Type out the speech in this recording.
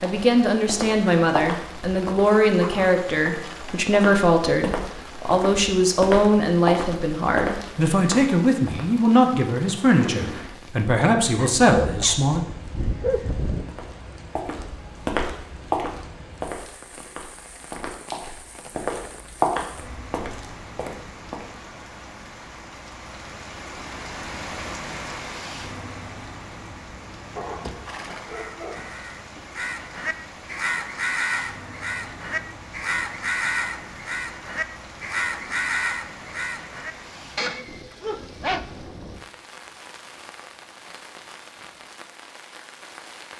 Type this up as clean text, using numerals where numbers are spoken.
I began to understand my mother, and the glory in the character, which never faltered, although she was alone and life had been hard. And if I take her with me, he will not give her his furniture, and perhaps he will sell his small...